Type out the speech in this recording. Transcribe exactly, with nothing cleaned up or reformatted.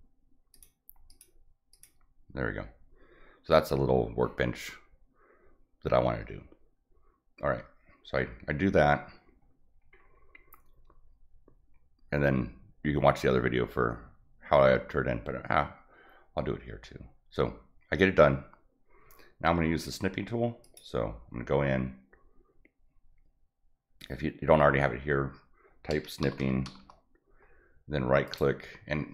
There we go. So that's a little workbench that I want to do. All right, so I, I do that. And then you can watch the other video for how I turn it in, but ah, I'll do it here too. So I get it done. Now I'm going to use the snipping tool. So I'm going to go in. If you, you don't already have it here, type snipping, then right click, and